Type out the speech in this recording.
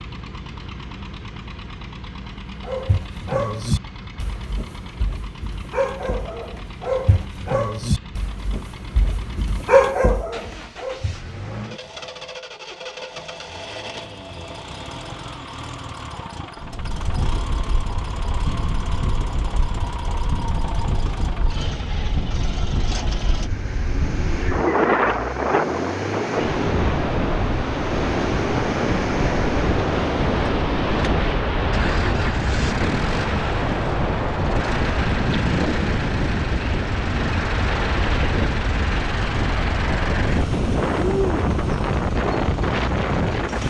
(no speech)